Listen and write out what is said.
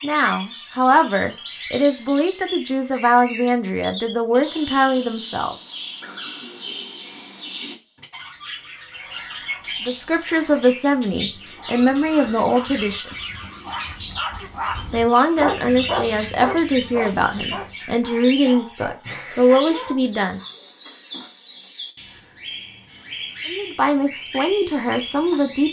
Now, however, it is believed that the Jews of Alexandria did the work entirely themselves. The Scriptures of the 70, in memory of the old tradition. They longed as earnestly as ever to hear about him, and to read in his book, but what was to be done? By explaining to her some of the deep